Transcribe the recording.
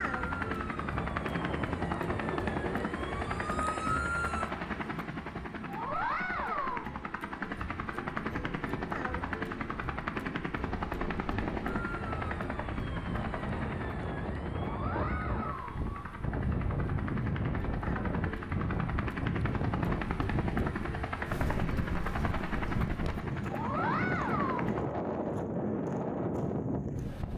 (no speech)